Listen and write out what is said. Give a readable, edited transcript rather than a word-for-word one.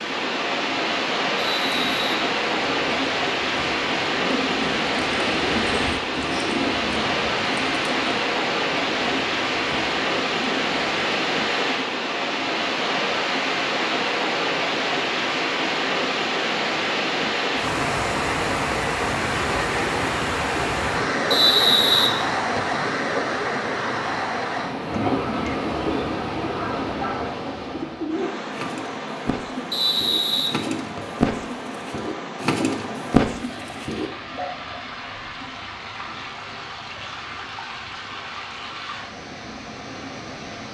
(no speech)